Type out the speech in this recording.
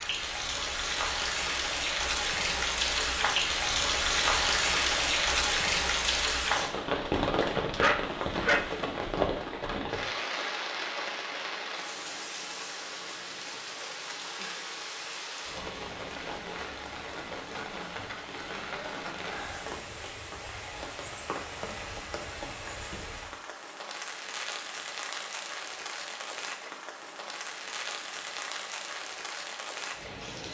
(no speech)